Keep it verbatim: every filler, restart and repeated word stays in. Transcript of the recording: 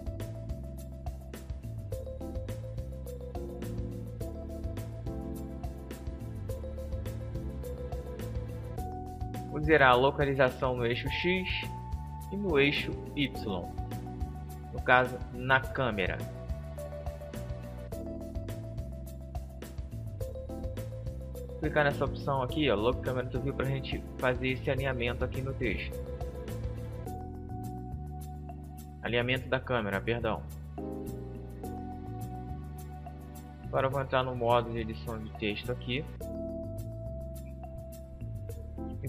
Vou zerar a localização no eixo X e no eixo Y, no caso na câmera. Clicar nessa opção aqui, ó, Lock Camera to View, para a gente fazer esse alinhamento aqui no texto. Alinhamento da câmera, perdão. Agora eu vou entrar no modo de edição de texto aqui.